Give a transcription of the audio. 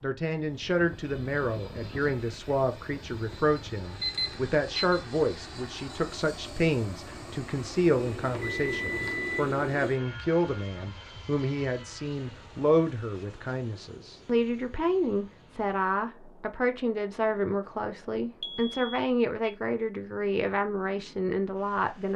D'Artagnan shuddered to the marrow at hearing the suave creature reproach him with that sharp voice which she took such pains to conceal in conversation, for not having killed a man whom he had seen load her with kindnesses. "Completed your painting," said I, approaching to observe it more closely, and surveying it with a greater degree of admiration and delight than